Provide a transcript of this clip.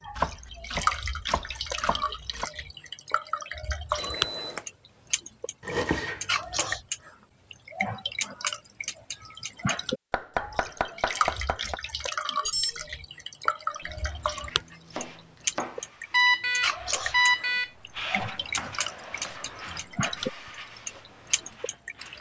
(no speech)